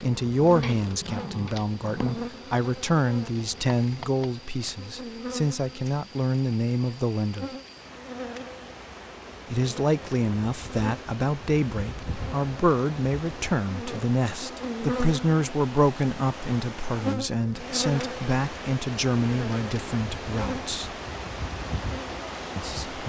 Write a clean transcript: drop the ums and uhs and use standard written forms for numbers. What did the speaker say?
Into your hands, Captain Baumgarten, I return these 10 gold pieces, since I cannot learn the name of the lender. It is likely enough that, about daybreak, our bird may return to the nest." The prisoners were broken up into parties and sent back into Germany by different routes.